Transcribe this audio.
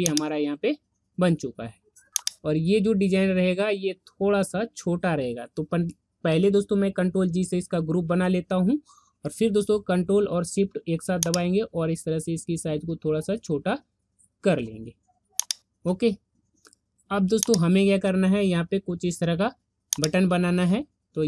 ये हमारा यहाँ पे बन चुका है। और ये जो डिजाइन रहेगा ये थोड़ा सा छोटा रहेगा। तो पहले दोस्तों मैं Ctrl+G से इसका ग्रुप बना लेता हूँ और फिर दोस्तों Ctrl और Shift एक साथ दबाएंगे और इस तरह से इसकी साइज को थोड़ा सा छोटा कर लेंगे। ओके, अब दोस्तों हमें क्या करना है, यहाँ पे कुछ इस तरह का बटन बनाना है। तो